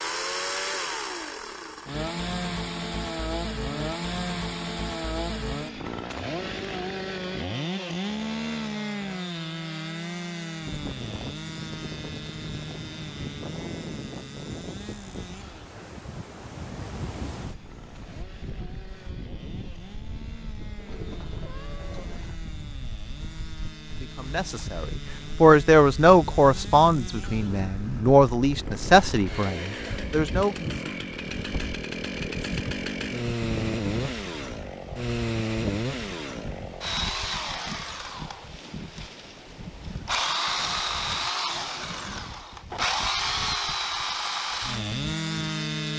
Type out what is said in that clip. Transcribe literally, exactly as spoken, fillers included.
Necessary, for as there was no correspondence between men, nor the least necessity for any, there was no